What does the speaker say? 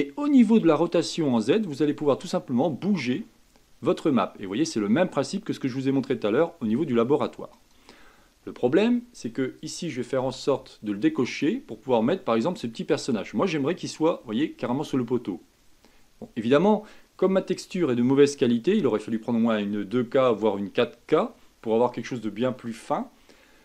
Et au niveau de la rotation en Z, vous allez pouvoir tout simplement bouger votre map. Et vous voyez, c'est le même principe que ce que je vous ai montré tout à l'heure au niveau du laboratoire. Le problème, c'est que ici, je vais faire en sorte de le décocher pour pouvoir mettre, par exemple, ce petit personnage. Moi, j'aimerais qu'il soit, vous voyez, carrément sur le poteau. Bon, évidemment, comme ma texture est de mauvaise qualité, il aurait fallu prendre au moins une 2K, voire une 4K, pour avoir quelque chose de bien plus fin.